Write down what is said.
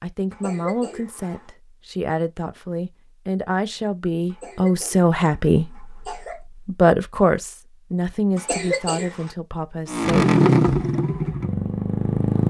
I think Mama will consent," she added thoughtfully, "and I shall be, oh, so happy. But, of course, nothing is to be thought of until Papa is safe."